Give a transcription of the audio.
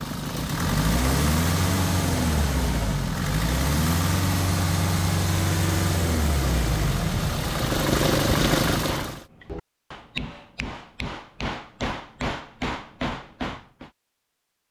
(no speech)